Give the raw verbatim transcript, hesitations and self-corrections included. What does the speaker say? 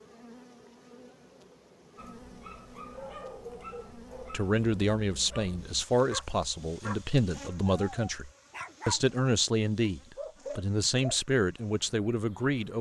to render the army of Spain as far as possible independent of the mother country. Pressed it earnestly indeed, but in the same spirit in which they would have agreed